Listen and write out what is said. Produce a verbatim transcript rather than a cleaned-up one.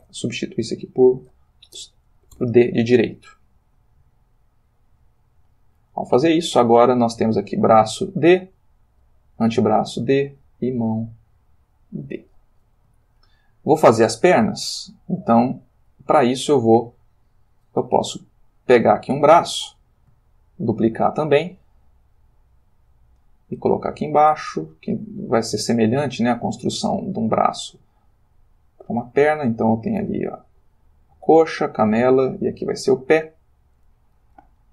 Substitui isso aqui por o D de direito. Ao fazer isso, agora nós temos aqui braço D, antebraço D e mão D. Vou fazer as pernas, então, para isso eu vou, eu posso pegar aqui um braço, duplicar também, e colocar aqui embaixo, que vai ser semelhante, né, à construção de um braço para uma perna. Então eu tenho ali ó, a coxa, canela, e aqui vai ser o pé.